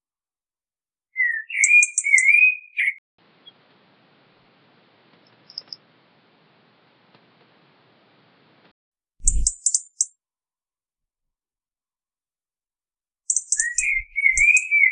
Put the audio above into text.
(no speech)